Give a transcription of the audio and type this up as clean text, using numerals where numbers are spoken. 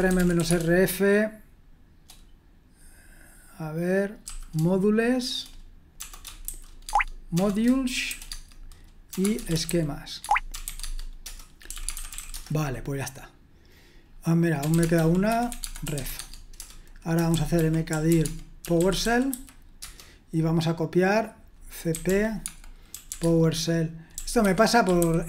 rm-rf, a ver, módulos, modules y esquemas. Vale, pues ya está. Ah, mira, aún me queda una ref. Ahora vamos a hacer mkdir PowerShell y vamos a copiar cp PowerShell. Esto me pasa por